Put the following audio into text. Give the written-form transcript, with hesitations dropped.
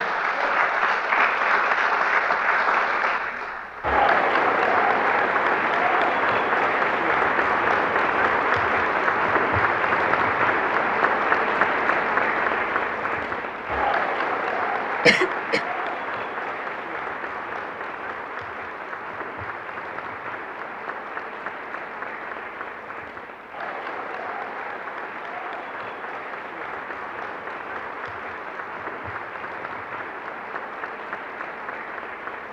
(no speech)